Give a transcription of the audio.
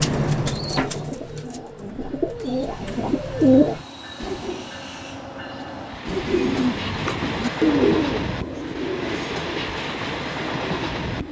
(no speech)